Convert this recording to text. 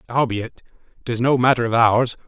Howbeit, 'tis no matter of ours,